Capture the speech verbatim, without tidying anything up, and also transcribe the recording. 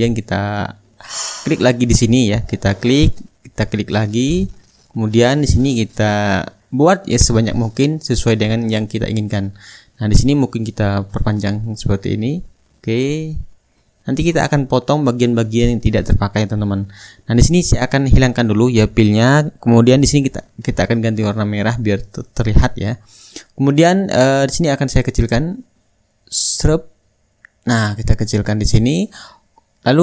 Yang kita klik lagi di sini ya, kita klik, kita klik lagi, kemudian di sini kita buat ya sebanyak mungkin sesuai dengan yang kita inginkan. Nah di sini mungkin kita perpanjang seperti ini. Oke, nanti kita akan potong bagian-bagian yang tidak terpakai teman-teman. Nah di sini saya akan hilangkan dulu ya pilnya, kemudian di sini kita kita akan ganti warna merah biar terlihat ya. Kemudian uh, di sini akan saya kecilkan, serp. Nah kita kecilkan di sini.